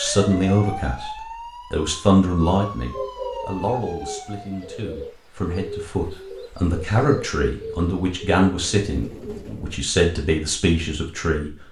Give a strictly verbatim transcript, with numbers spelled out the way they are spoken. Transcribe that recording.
suddenly overcast. There was thunder and lightning. A laurel was split in two from head to foot, and the carob tree under which Gan was sitting, which is said to be the species of tree